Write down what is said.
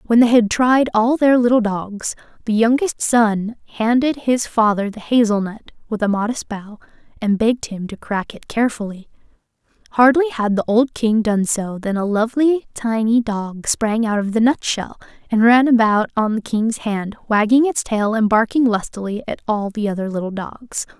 When they had tried all their little dogs, the youngest son handed his father the hazelnut with a modest bow and begged him to crack it carefully. Hardly had the old king done so than a lovely tiny dog sprang out of the nutshell and ran about on the king's hand, wagging its tail and barking lustily at all the other little dogs.